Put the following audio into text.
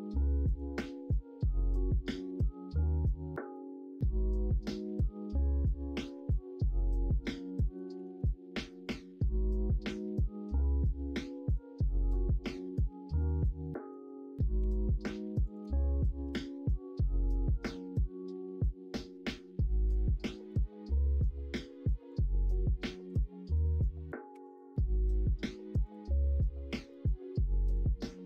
(no speech)